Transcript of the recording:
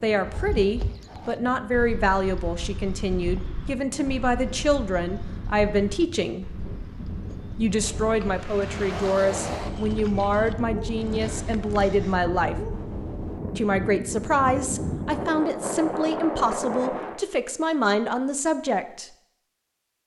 They are pretty, but not very valuable, she continued, given to me by the children I have been teaching. You destroyed my poetry, Doris, when you marred my genius and blighted my life. To my great surprise, I found it simply impossible to fix my mind on the subject.